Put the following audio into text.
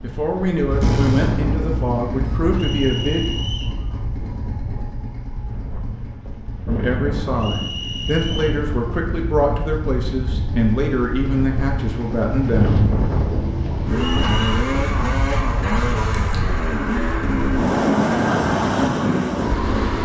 Before we knew it, we went into the fog, which proved to be a big from every side. Ventilators were quickly brought to their places, and later even the hatches were battened down.